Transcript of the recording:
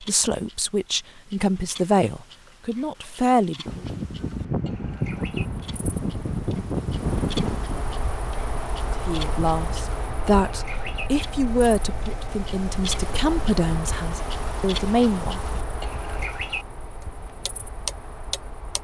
The slopes, which encompass the Vale, could not fairly be... At last, that if you were to put them into Mr. Camperdown's hands, or the main one,